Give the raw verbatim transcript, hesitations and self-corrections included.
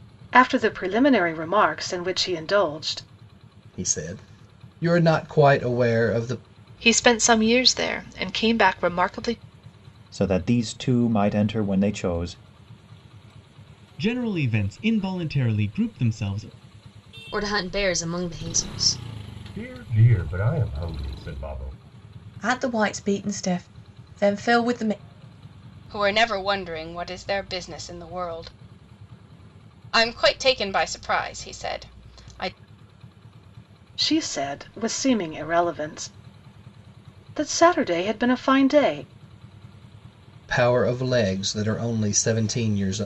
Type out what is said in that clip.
After the preliminary remarks in which he indulged, he said, "You are not quite aware of the..." He spent some years there, and came back remarkably... so that these two might enter when they chose. General events involuntarily group themselves... or to hunt bears among the hazels. Dear, dear, but I am hungry, said Babo. Add the whites beaten stiff, then fill with the meat. Who are never wondering what is their business in the world. I'm quite taken by surprise, he said. I... She said, with seeming irrelevance, that Saturday had been a fine day. Power of legs that are only seventeen years old.